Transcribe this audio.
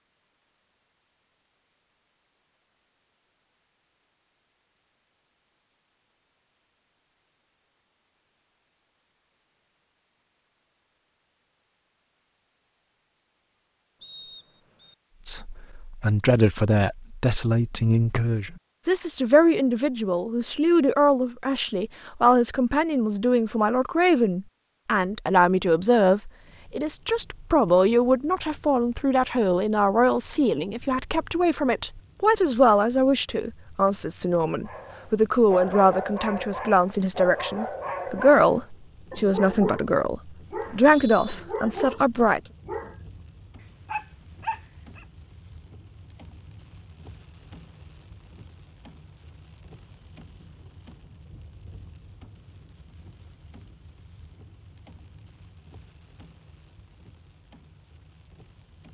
and dreaded for their desolating incursion. This is the very individual who slew the Earl of Ashley while his companion was doing for my Lord Craven. And, allow me to observe, it is just probable you would not have fallen through that hole in our royal ceiling if you had kept away from it. Quite as well as I wish to, answered Sir Norman, with a cool and rather contemptuous glance in his direction. The girl, she was nothing but a girl, drank it off and sat upright.